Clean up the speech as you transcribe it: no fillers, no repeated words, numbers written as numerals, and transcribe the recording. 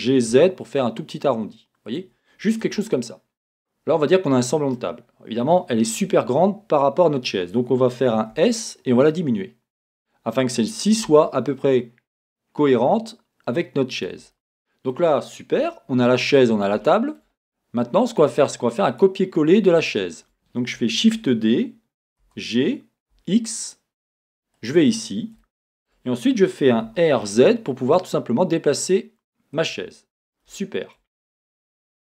GZ pour faire un tout petit arrondi. Vous voyez? Juste quelque chose comme ça. Là, on va dire qu'on a un semblant de table. Évidemment, elle est super grande par rapport à notre chaise. Donc, on va faire un S et on va la diminuer. Afin que celle-ci soit à peu près cohérente avec notre chaise. Donc là, super, on a la chaise, on a la table. Maintenant, ce qu'on va faire, c'est qu'on va faire un copier-coller de la chaise. Donc je fais Shift-D, G, X, je vais ici. Et ensuite, je fais un RZ pour pouvoir tout simplement déplacer ma chaise. Super.